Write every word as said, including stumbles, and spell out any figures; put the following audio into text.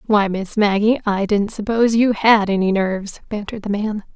"Why, Miss Maggie, I didn't suppose you had any nerves," bantered the man.